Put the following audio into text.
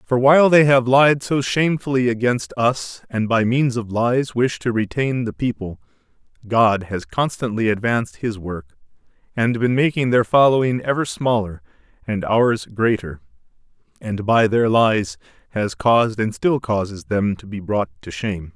For while they have lied so shamefully against us, and by means of lies wish to retain the people, God has constantly advanced his work, and been making their following ever smaller, and ours greater, and by their lies has caused and still causes them to be brought to shame.